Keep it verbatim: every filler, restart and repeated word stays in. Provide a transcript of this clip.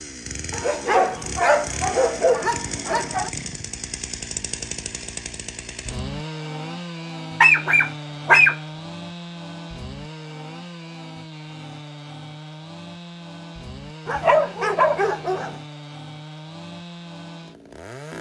(no speech)